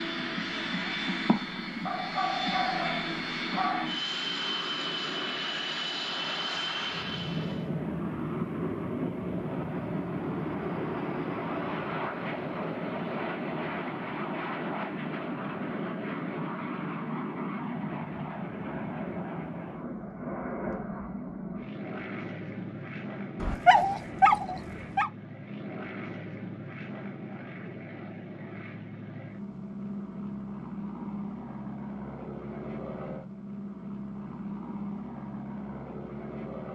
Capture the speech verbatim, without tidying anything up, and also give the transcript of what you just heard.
(no speech)